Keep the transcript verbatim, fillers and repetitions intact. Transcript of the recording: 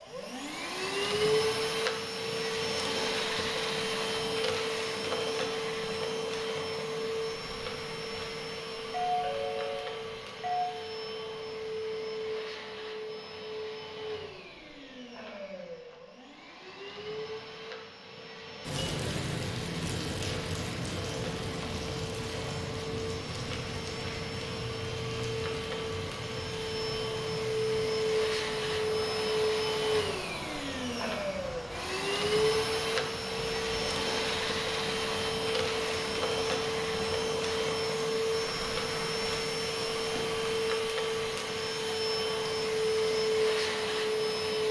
(no speech)